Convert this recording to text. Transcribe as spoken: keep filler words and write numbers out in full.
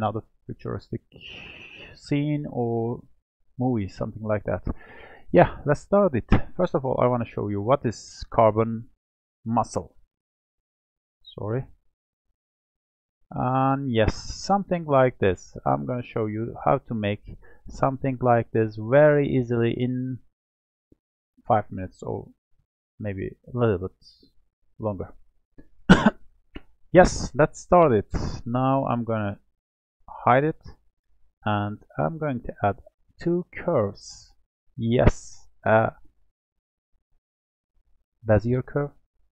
another futuristic scene or movie, something like that. Yeah, let's start it. First of all, I want to show you what is carbon muscle. Sorry. And yes, something like this. I'm going to show you how to make something like this very easily in five minutes or maybe a little bit longer. Yes, let's start it. Now I'm going to hide it and I'm going to add two curves. Yes, a Bezier curve